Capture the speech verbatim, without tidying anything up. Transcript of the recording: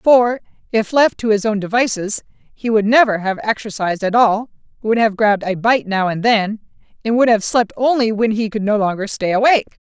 For, if left to his own devices, he would never have exercised at all, would have grabbed a bite now and then, and would have slept only when he could no longer stay awake.